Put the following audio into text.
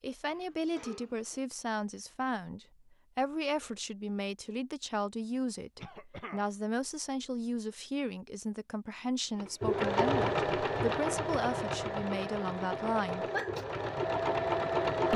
If any ability to perceive sounds is found, every effort should be made to lead the child to use it, and as the most essential use of hearing is in the comprehension of spoken language, the principal effort should be made along that line.